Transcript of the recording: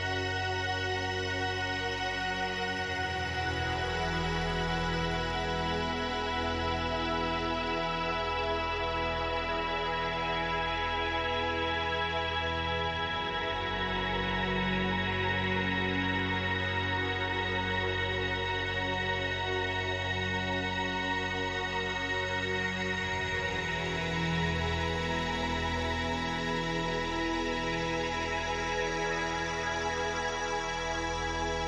(no speech)